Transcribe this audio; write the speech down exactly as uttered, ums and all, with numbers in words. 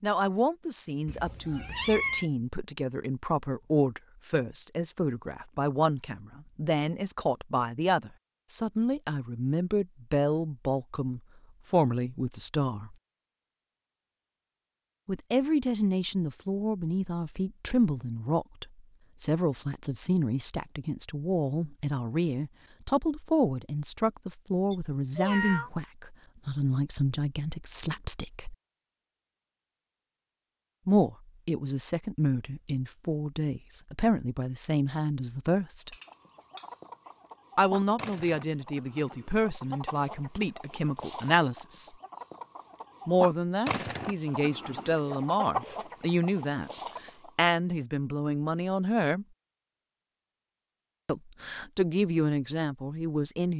Now I want the scenes up to thirteen put together in proper order, first as photographed by one camera, then as caught by the other. Suddenly I remembered Belle Balcom, formerly with the Star. With every detonation the floor beneath our feet trembled and rocked. Several flats of scenery stacked against a wall at our rear toppled forward and struck the floor with a resounding whack, not unlike some gigantic slapstick. More, it was a second murder in four days, apparently by the same hand as the first. I will not know the identity of the guilty person until I complete a chemical analysis. More than that, he's engaged to Stella Lamar. You knew that. And he's been blowing money on her. To give you an example, he was in